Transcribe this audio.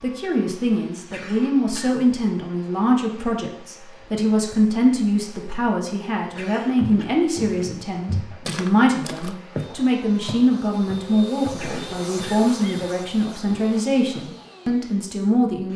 The curious thing is that William was so intent on his larger projects that he was content to use the powers he had without making any serious attempt, as he might have done, to make the machine of government more workable by reforms in the direction of centralization, and still more the